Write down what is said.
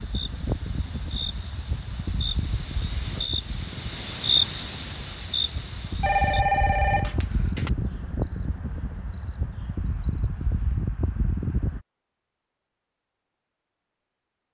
(no speech)